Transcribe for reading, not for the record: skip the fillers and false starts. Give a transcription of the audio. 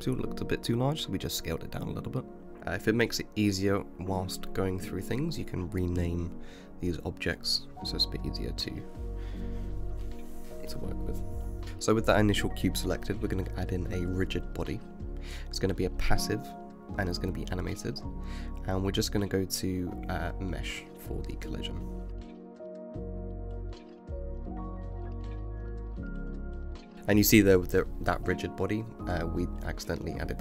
looked a bit too large, so we just scaled it down a little bit. If it makes it easier whilst going through things, you can rename these objects, so it's a bit easier to work with. So with that initial cube selected, we're going to add in a rigid body. It's going to be a passive, and it's going to be animated, and we're just going to go to mesh for the collision. And you see there with that rigid body, we accidentally added